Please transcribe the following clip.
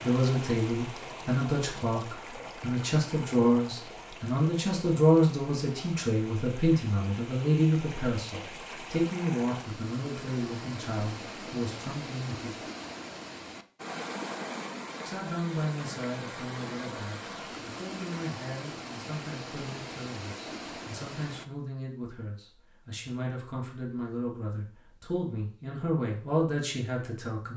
there was a table, and a Dutch clock, and a chest of drawers, and on the chest of drawers there was a tea tray with a painting on it of a lady with a parasol, taking a walk with an elderly-looking child who was trundling a hoop. I sat down by my side upon my little bed, and holding my head, and sometimes putting it to her lips, and sometimes smoothing it with hers, as she might have comforted my little brother, told me, in her way, all that she had to tell